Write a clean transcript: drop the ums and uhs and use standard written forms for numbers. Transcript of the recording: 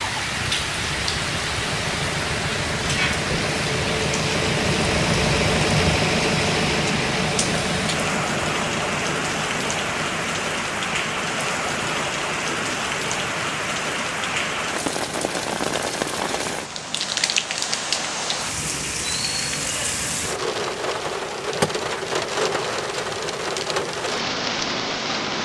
(no speech)